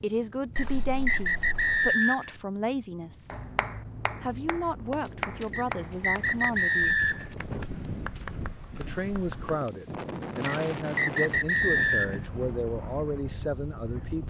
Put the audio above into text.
It is good to be dainty, but not from laziness. Have you not worked with your brothers as I commanded you? The train was crowded, and I had to get into a carriage where there were already 7 other people.